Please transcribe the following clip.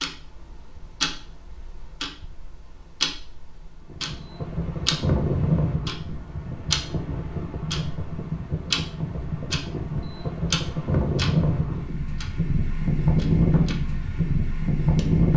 (no speech)